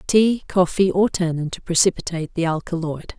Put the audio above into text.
tea, coffee or tannin to precipitate the alkaloid.